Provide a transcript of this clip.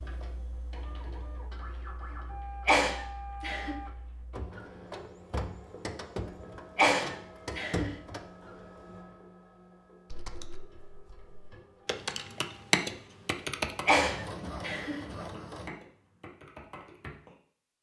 (no speech)